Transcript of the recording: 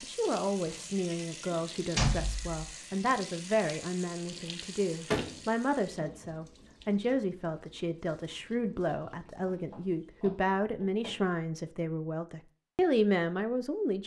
You are always sneering at girls who don't dress well, and that is a very unmanly thing to do. My mother said so, and Josie felt that she had dealt a shrewd blow at the elegant youth who bowed at many shrines if they were well decked. Really, ma'am, I was only